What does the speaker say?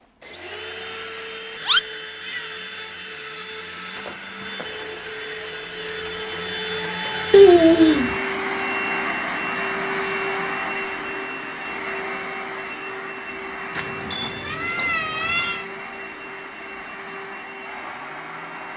(no speech)